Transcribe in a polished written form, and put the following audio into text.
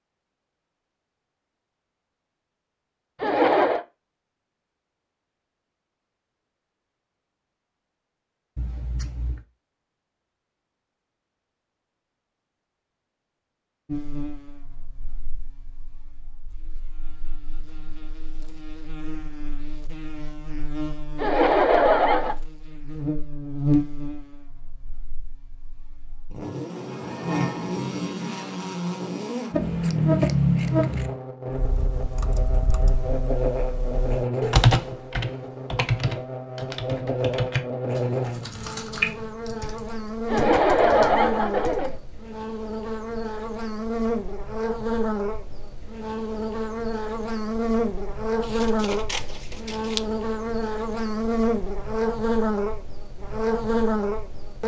(no speech)